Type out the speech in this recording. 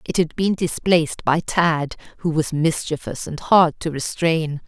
It had been displaced by Tad, who was mischievous and hard to restrain.